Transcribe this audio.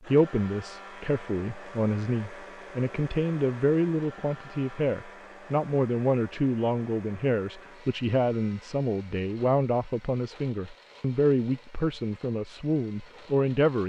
He opened this, carefully, on his knee, and it contained a very little quantity of hair, not more than 1 or 2 long golden hairs, which he had in some old day wound off upon his finger. A very weak person from a swoon, or endeavouring